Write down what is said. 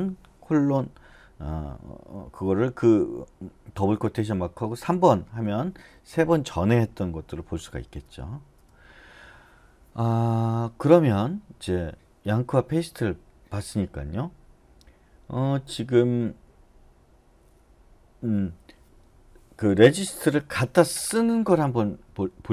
콜론 그거를 그 더블 코테이션 마크하고 3번 하면 3번 전에 했던 것들을 볼 수가 있겠죠. 그러면 이제 앙크와 페이스트를 봤으니까요. 지금 그 레지스트를 갖다 쓰는 걸 한번